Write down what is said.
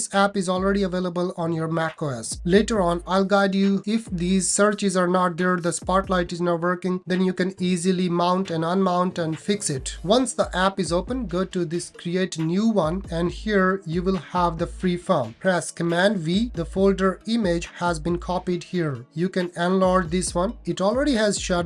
app is already available on your macOS. Later on, I'll guide you if these searches are not there, the spotlight is not working, then you can easily mount and unmount and fix it. Once the app is open, go to this create new one, and here you will have the free form. Press Command V. The folder image has been copied here. You can enlarge this one. It already has shut